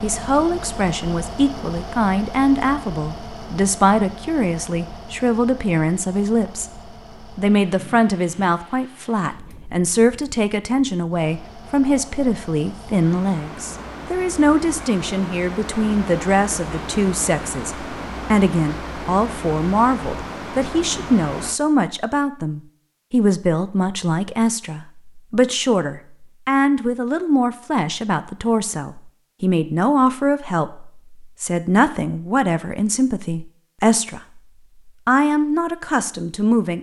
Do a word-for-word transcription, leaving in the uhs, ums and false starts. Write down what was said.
His whole expression was equally kind and affable, despite a curiously shriveled appearance of his lips. They made the front of his mouth quite flat and served to take attention away from his pitifully thin legs. There is no distinction here between the dress of the two sexes, and again all four marveled that he should know so much about them. He was built much like Esdra, but shorter, and with a little more flesh about the torso. He made no offer of help, said nothing whatever in sympathy. "Esdra, I am not accustomed to moving